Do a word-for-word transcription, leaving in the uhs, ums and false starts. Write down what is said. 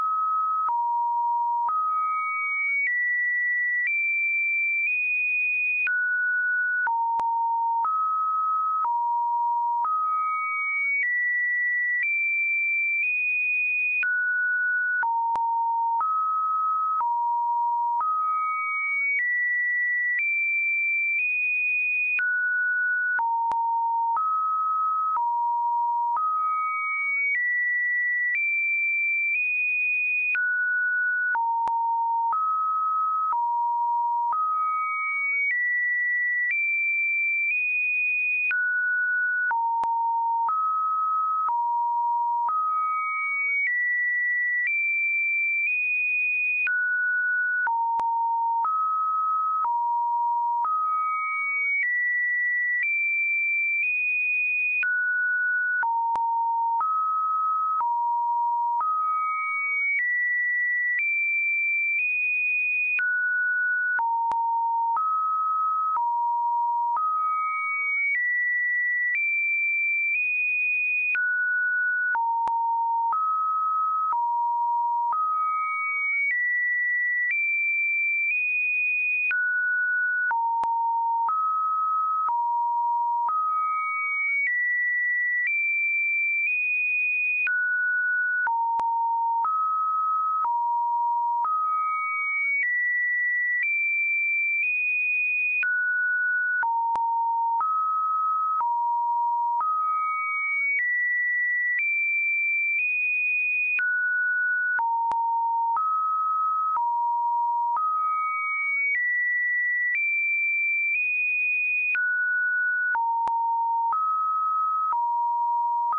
(no speech)